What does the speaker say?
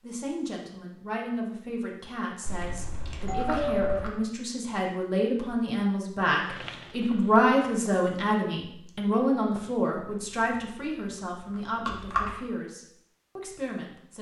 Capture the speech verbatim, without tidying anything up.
The same gentleman, writing of a favourite cat, says that if a hair of her mistress's head were laid upon the animal's back, it would writhe as though in agony, and rolling on the floor, would strive to free herself from the object of her fears. Experiment.